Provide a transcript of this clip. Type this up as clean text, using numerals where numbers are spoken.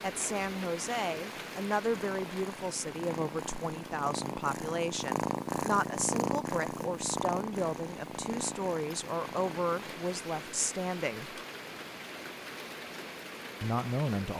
At San Jose, another very beautiful city of over 20,000 population, not a single brick or stone building of 2 stories or over was left standing. Not known unto